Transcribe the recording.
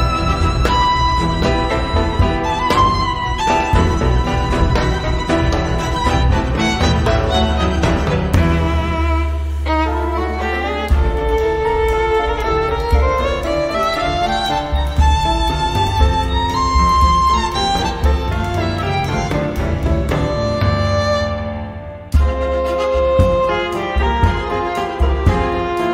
(no speech)